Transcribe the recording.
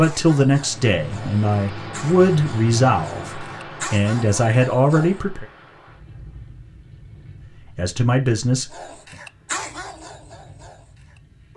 but till the next day, and I would resolve, and as I had already prepared, as to my business,